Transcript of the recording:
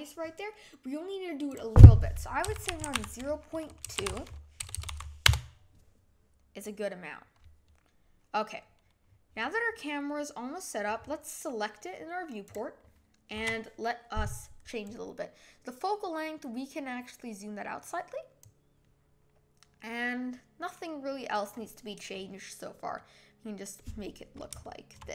right there. We only need to do it a little bit. So I would say around 0.2 is a good amount. Okay, now that our camera is almost set up, let's select it in our viewport and let us change a little bit. The focal length, we can actually zoom that out slightly. And nothing really else needs to be changed so far. You can just make it look like this.